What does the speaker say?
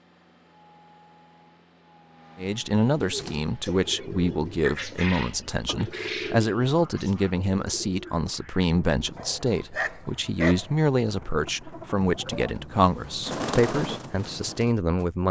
engaged in another scheme to which we will give a moment's attention, as it resulted in giving him a seat on the Supreme Bench of the state, which he used merely as a perch from which to get into Congress. Papers, and sustained them with money